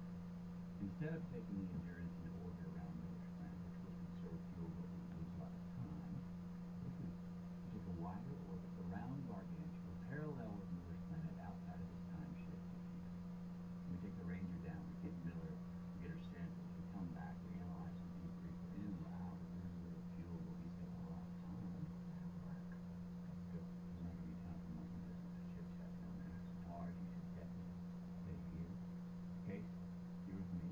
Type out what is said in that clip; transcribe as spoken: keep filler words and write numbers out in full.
Instead of taking the Nereid in orbit around Miller's planet, which was conserve fuel but would lose a lot of time, we could take a wider orbit around Gargantua, parallel with Miller's planet outside of this time shift. We take the Ranger down, we get Miller, we get her samples, we come back, we analyze and debrief it in. Wow, there's a little fuel, but we still have a lot of time. That'll work. That's good. There's not going to be time for monkey business to chit chat down there. Stars, you should definitely stay here. Case, you're with me.